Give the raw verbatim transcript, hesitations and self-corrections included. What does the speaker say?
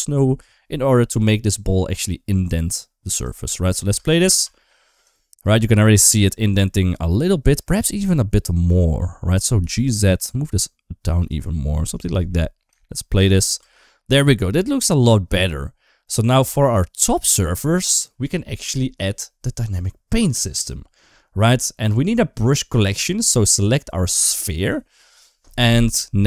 snow in order to make this ball actually indent the surface, right? So let's play this, right? You can already see it indenting a little bit, perhaps even a bit more, right? So G Z, move this down even more, something like that. Let's play this. There we go. That looks a lot better. So now for our top surface, we can actually add the dynamic paint system, right? And we need a brush collection. So select our sphere and